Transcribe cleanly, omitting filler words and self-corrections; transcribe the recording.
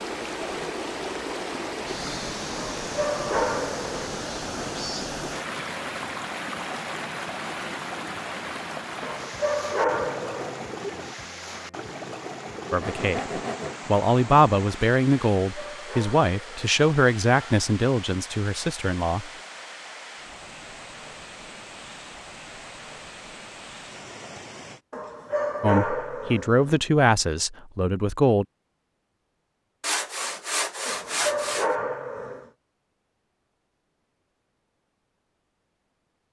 Of the cave. While Ali Baba was burying the gold, his wife, to show her exactness and diligence to her sister-in-law, he drove the 2 asses, loaded with gold,